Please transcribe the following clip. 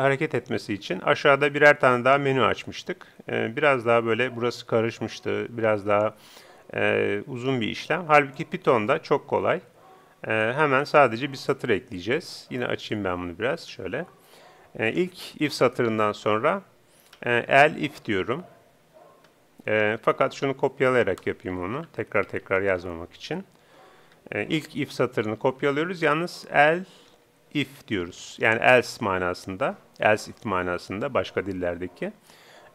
hareket etmesi için aşağıda birer tane daha menü açmıştık. Biraz daha böyle burası karışmıştı. Biraz daha uzun bir işlem. Halbuki Python'da çok kolay. Hemen sadece bir satır ekleyeceğiz. Yine açayım ben bunu biraz şöyle. İlk if satırından sonra if diyorum. Fakat şunu kopyalayarak yapayım onu. Tekrar yazmamak için. İlk if satırını kopyalıyoruz. Yalnız if diyoruz. Yani else manasında. Else if manasında başka dillerdeki.